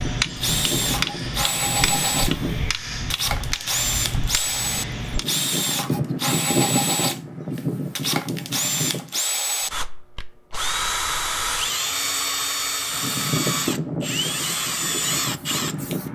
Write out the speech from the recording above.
(no speech)